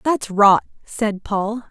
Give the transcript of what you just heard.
That's rot, said Paul.